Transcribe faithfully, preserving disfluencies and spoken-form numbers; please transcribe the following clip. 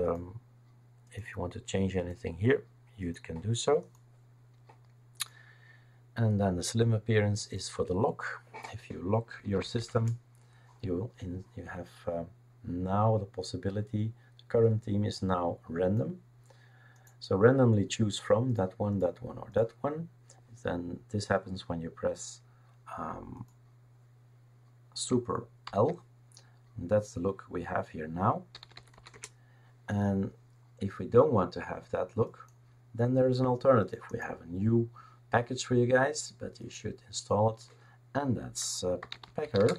um, if you want to change anything here, you can do so. And then the slim appearance is for the lock. If you lock your system, you in, you have uh, now the possibility. The current theme is now random. So randomly choose from that one, that one, or that one. Then this happens when you press um, Super L. And that's the look we have here now. And if we don't want to have that look, then there is an alternative. We have a new package for you guys, but you should install it, and that's uh, Packer